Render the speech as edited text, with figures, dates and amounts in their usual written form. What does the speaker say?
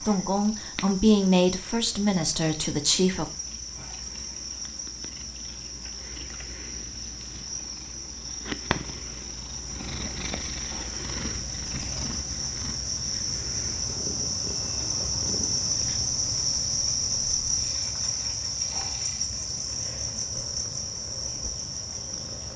Dong Kung, on being made first minister to the chief of